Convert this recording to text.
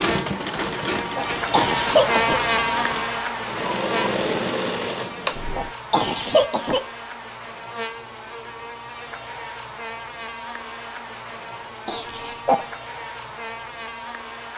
(no speech)